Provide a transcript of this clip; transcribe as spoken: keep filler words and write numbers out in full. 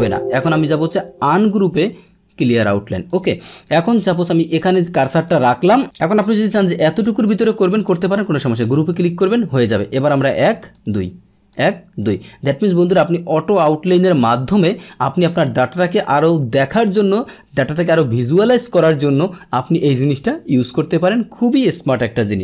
না। এখন আমি যাব হচ্ছে আনগ্রুপে ক্লিয়ার আউটলাইন। ওকে, এখন সাপোজ আমি এখানে কারসারটা রাখলাম। এখন আপনি যদি চান যে এতটুকুর ভিতরে করবেন করতে পারেন, কোনো সমস্যা, গ্রুপে ক্লিক করবেন হয়ে যাবে। এবার আমরা এক দুই এক দুই দ্যাট মিনস বন্ধুরা আপনি অটো আউটলাইনের মাধ্যমে আপনি আপনার ডাটাটাকে আরও দেখার জন্য, ডাটাটাকে আরও ভিজুয়ালাইজ করার জন্য আপনি এই জিনিসটা ইউজ করতে পারেন। খুবই স্মার্ট একটা জিনিস।